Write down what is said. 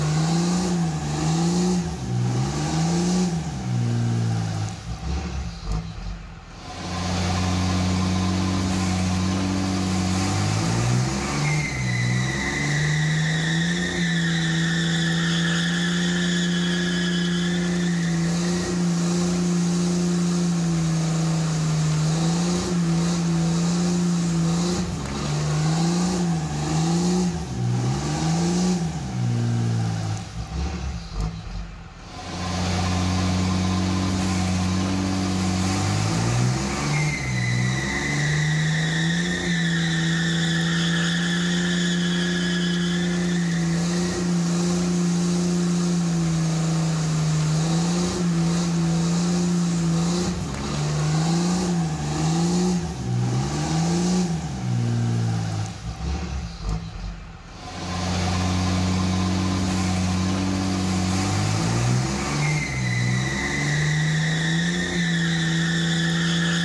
(no speech)